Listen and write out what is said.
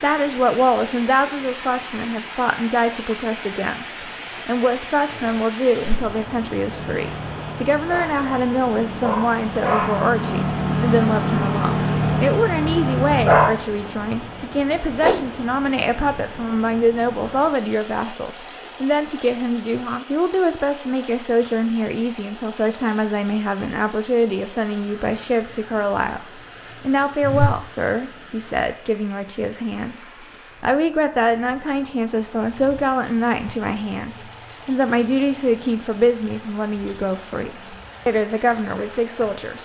That is what Wallace and thousands of Scotchmen have fought and died to protest against, and what Scotchmen will do until their country is free." The governor now had a meal with some wine set before Archie, and then left him alone. "It were an easy way," Archie rejoined, "to get in possession to nominate a puppet from among the nobles already your vassals, and then to get him to do harm. He will do his best to make your sojourn here easy until such time as I may have an opportunity of sending you by ship to Carlisle. And now farewell, sir," he said, giving Archie his hand. "I regret that an unkind chance has thrown so gallant a knight into my hands, and that my duty to the king forbids me from letting you go free." Later the governor with 6 soldiers